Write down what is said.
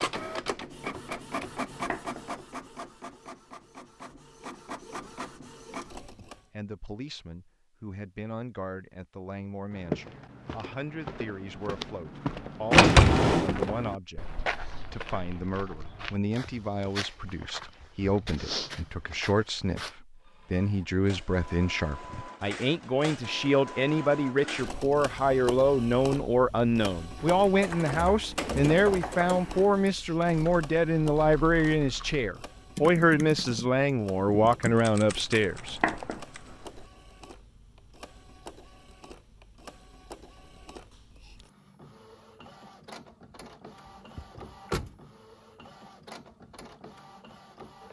and the policeman who had been on guard at the Langmore mansion. 100 theories were afloat, all on one object: to find the murderer. When the empty vial was produced, he opened it and took a short sniff. Then he drew his breath in sharply. I ain't going to shield anybody, rich or poor, high or low, known or unknown. We all went in the house, and there we found poor Mr. Langmore dead in the library in his chair. I heard Mrs. Langmore walking around upstairs.